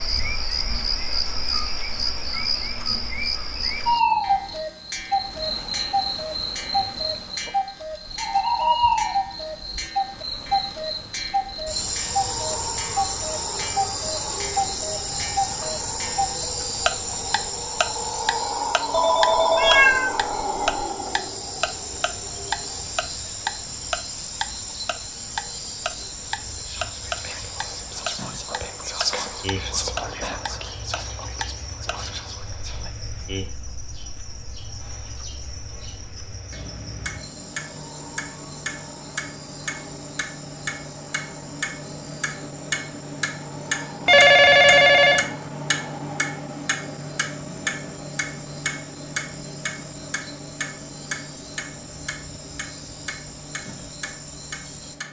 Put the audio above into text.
(no speech)